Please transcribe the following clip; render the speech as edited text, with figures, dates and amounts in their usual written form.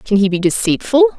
Can he be deceitful?